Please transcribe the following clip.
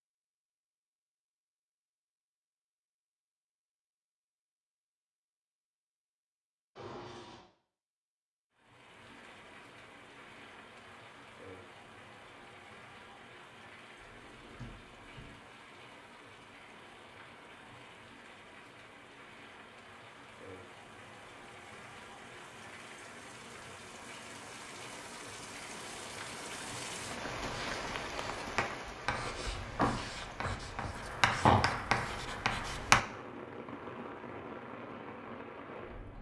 (no speech)